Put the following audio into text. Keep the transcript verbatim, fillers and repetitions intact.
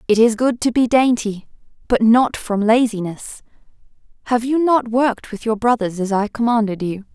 It is good to be dainty, but not from laziness. Have you not worked with your brothers as I commanded you?